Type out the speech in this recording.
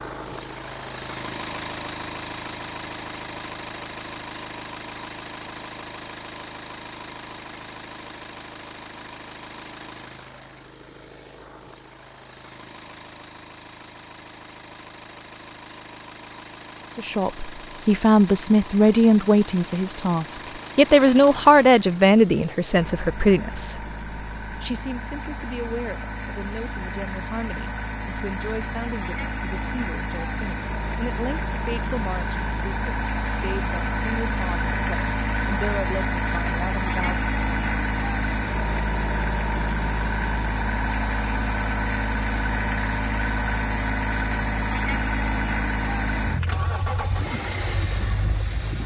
The shop, he found the smith ready and waiting for his task. Yet there was no hard edge of vanity in her sense of her prettiness. She seemed simply to be aware of it as a note in the general harmony, and to enjoy sounding with it as a singer enjoys singing. And at length the fateful march of the 3 princes stayed that single pause in the play, and Dora led the spine out on the balcony.